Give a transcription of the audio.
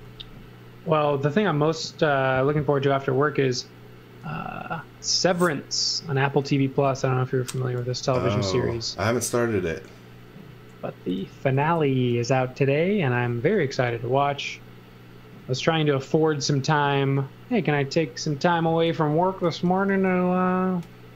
Well, the thing I'm most looking forward to after work is Severance on Apple TV+. I don't know if you're familiar with this television series. I haven't started it. But the finale is out today, and I'm very excited to watch. I was trying to afford some time. Hey, can I take some time away from work this morning to